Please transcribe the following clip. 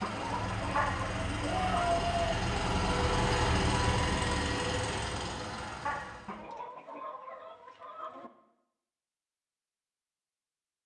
(no speech)